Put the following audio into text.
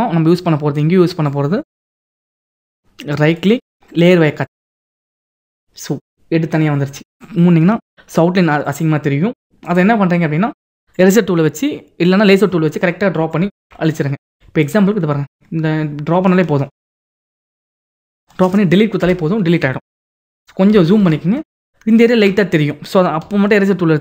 நம்ம யூஸ் பண்ண போகிறது இங்கேயும் யூஸ் பண்ண போகிறது right click layer bye cut. So எடுத்து தனியாக வந்துருச்சு. மூணிங்கன்னா ஸோ அவுட்லைன் அசிங்கமாக தெரியும். அதை என்ன பண்ணுறீங்க அப்படின்னா எரேசர் டூலை வச்சு இல்லைனா லேசர் டூலை வச்சு கரெக்டாக ட்ரா பண்ணி அழிச்சிருங்க. இப்போ எக்ஸாம்பிளுக்கு இது பாருங்கள், இந்த ட்ரா பண்ணாலே போதும், ட்ரா பண்ணி டெலீட் கொடுத்தாலே போதும், டெலீட் ஆகிடும். கொஞ்சம் ஜூம் பண்ணிக்கோங்க, இந்த ஏரியா லைட்டாக தெரியும். ஸோ அதை அப்போ மட்டும் எரேசர் டூல்